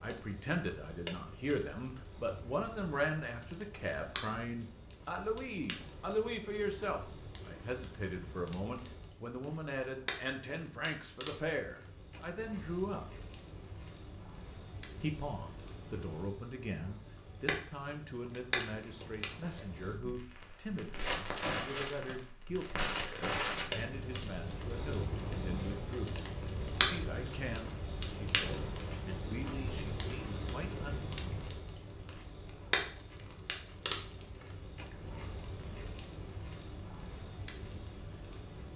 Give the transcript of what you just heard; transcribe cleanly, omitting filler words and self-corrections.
I pretended I did not hear them, but one of them ran after the cab, crying, "A louis! A louis for yourself!" I hesitated for a moment, when the woman added, "And 10 francs for the fare." I then drew up. He paused. The door opened again, this time to admit the magistrate's messenger, who timidly, and with a rather guilty air, handed his master a note, and then withdrew. "Indeed I can't," she said, and really she seemed quite uneasy.